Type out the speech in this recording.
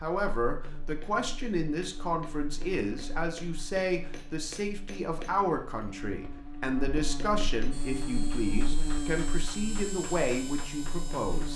However, the question in this conference is, as you say, the safety of our country, and the discussion, if you please, can proceed in the way which you propose.